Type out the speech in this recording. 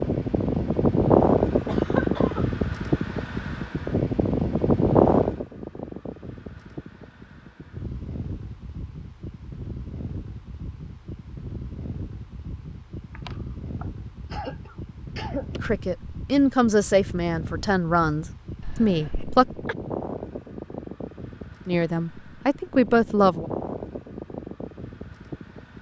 Cricket. In comes a safe man for 10 runs. Me. Pluck near them. I think we both love